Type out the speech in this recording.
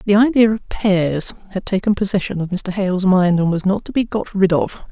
The idea of pears had taken possession of Mr. Hale's mind and was not to be got rid of.